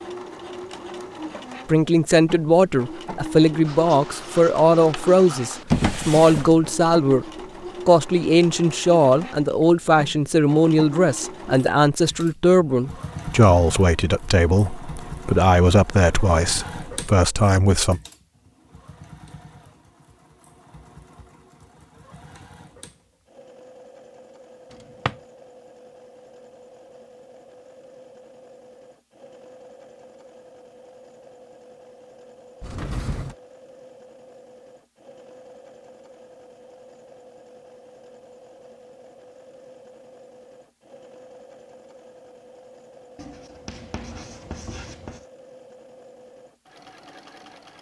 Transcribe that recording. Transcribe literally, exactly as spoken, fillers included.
Sprinkling scented water, a filigree box for order of roses, small gold salver, costly ancient shawl and the old-fashioned ceremonial dress and the ancestral turban. Charles waited at table, but I was up there twice, first time with some...